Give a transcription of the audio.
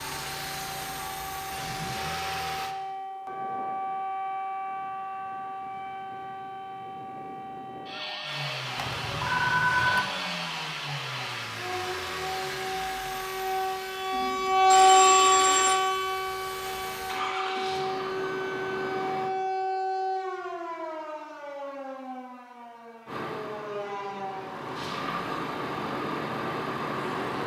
(no speech)